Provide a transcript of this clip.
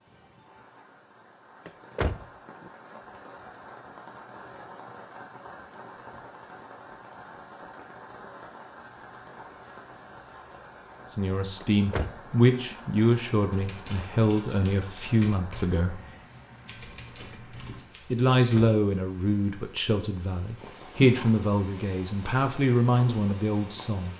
Senora Stein, which you assured me and held only a few months ago. It lies low in a rude but sheltered valley, hid from the vulgar gaze, and powerfully reminds one of the old song,